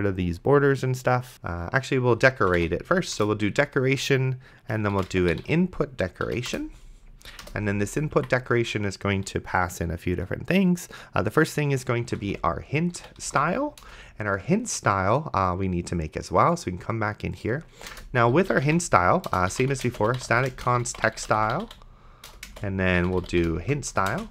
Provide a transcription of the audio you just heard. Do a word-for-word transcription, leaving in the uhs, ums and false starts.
rid of these borders and stuff. Uh, actually, we'll decorate it first. So we'll do decoration, and then we'll do an input decoration. And then this input decoration is going to pass in a few different things. Uh, the first thing is going to be our hint style. And our hint style uh, we need to make as well. So we can come back in here. Now with our hint style, uh, same as before, static const text style. And then we'll do hint style.